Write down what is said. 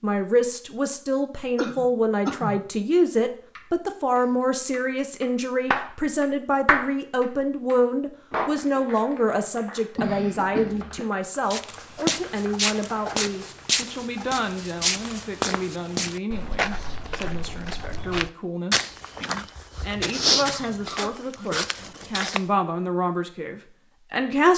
My wrist was still painful when I tried to use it, but the far more serious injury presented by the reopened wound was no longer a subject of anxiety to myself or to anyone about me. "It shall be done, gentlemen, if it can be done conveniently," said Mr. Inspector with coolness. "And each of us has the fourth of a clerk. Cast Humbaba in the robbers' cave. And cast